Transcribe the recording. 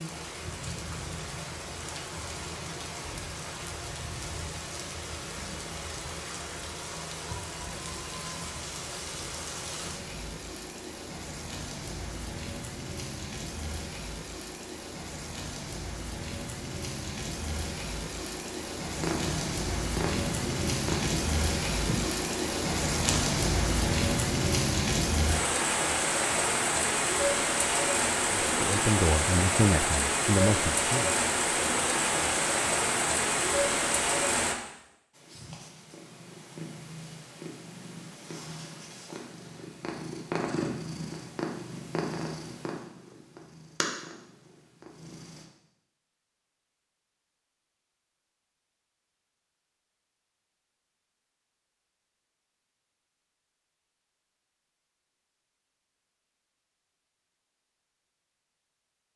door and connecting in the motion.